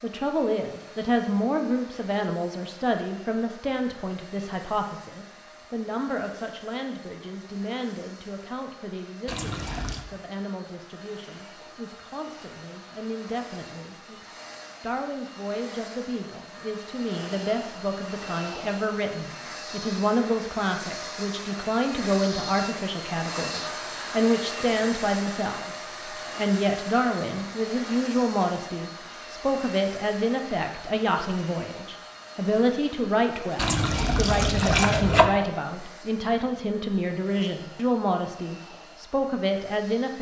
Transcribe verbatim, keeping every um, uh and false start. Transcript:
The trouble is that as more groups of animals are studied from the standpoint of this hypothesis, the number of such land bridges demanded to account for the existing facts of animal distribution is constantly and indefinitely increasing. Darwin's Voyage of the Beagle is to me the best book of the kind ever written. It is one of those classics which decline to go into artificial categories, and which stand by themselves; and yet Darwin, with his usual modesty, spoke of it as in effect a yachting voyage. Ability to write well, if the writer has nothing to write about, entitles him to mere derision. Usual modesty spoke of it as in effect